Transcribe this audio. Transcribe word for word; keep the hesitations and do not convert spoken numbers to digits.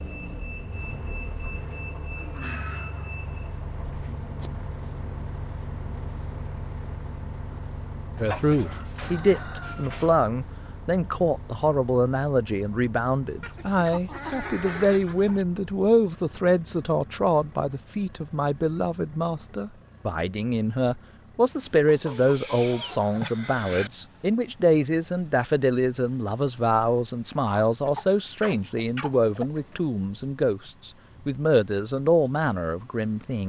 Through. He dipped and flung, then caught the horrible analogy and rebounded. Aye, happy the very women that wove the threads that are trod by the feet of my beloved master. Biding in her was the spirit of those old songs and ballads, in which daisies and daffodillies and lovers' vows and smiles are so strangely interwoven with tombs and ghosts, with murders and all manner of grim things.